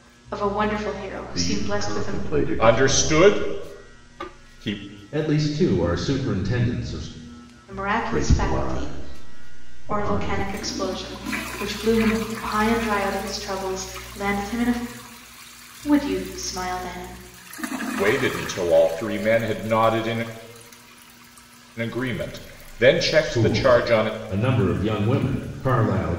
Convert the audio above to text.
of a wonderful hero who seemed blessed with a... Understood? At least 2 are superintendents of... a miraculous faculty, or a volcanic explosion, which blew him high and dry out of his troubles, landed him in a... Would you smile then? Waited until all 3 men had nodded in agreement, then checked the charge on it. A number of young women, Carlisle